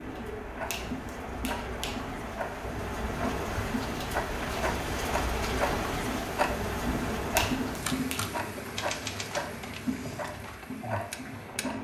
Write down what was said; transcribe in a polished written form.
(no speech)